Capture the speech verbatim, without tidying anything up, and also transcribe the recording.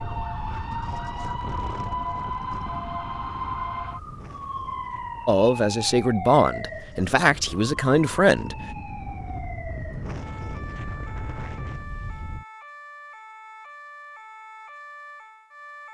Of as a sacred bond. In fact, he was a kind friend.